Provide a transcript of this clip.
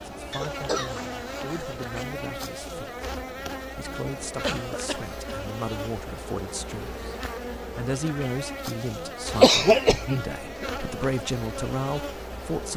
His clothes stuck in with sweat and the mud and water afforded streams. And as he rose, he limped slightly. One day, but the brave General Toral fought